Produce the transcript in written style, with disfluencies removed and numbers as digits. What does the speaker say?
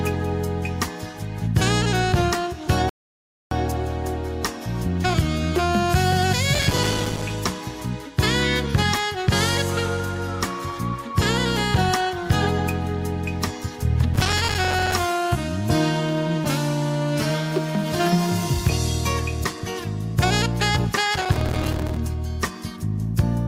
(no speech)